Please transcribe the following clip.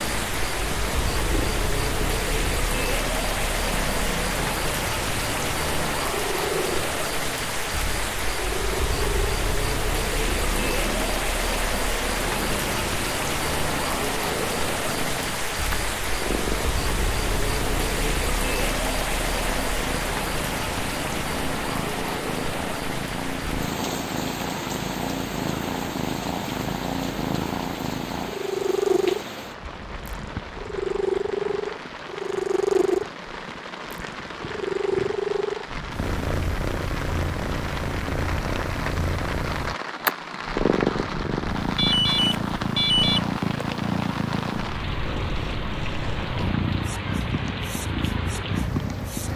(no speech)